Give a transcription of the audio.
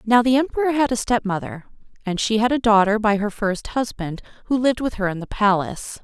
Now the emperor had a stepmother, and she had a daughter by her first husband who lived with her in the palace.